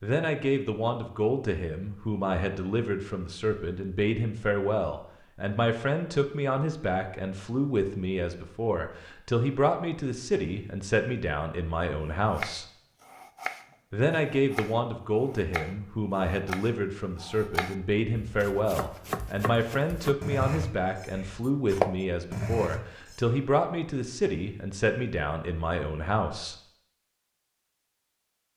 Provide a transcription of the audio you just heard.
Then I gave the wand of gold to him whom I had delivered from the serpent, and bade him farewell. And my friend took me on his back and flew with me as before, till he brought me to the city and set me down in my own house. Then I gave the wand of gold to him whom I had delivered from the serpent, and bade him farewell. And my friend took me on his back and flew with me as before, till he brought me to the city and set me down in my own house.